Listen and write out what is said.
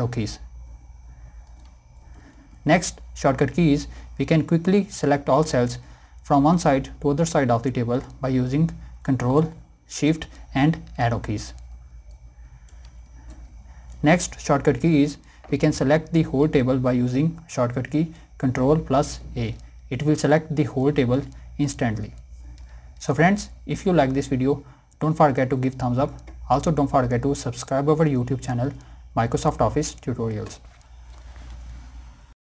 keys. Next shortcut key is we can quickly select all cells from one side to other side of the table by using Control, Shift and arrow keys. Next shortcut key is we can select the whole table by using shortcut key Ctrl+A. It will select the whole table instantly. So friends, if you like this video, don't forget to give thumbs up. Also don't forget to subscribe our YouTube channel Microsoft Office Tutorials.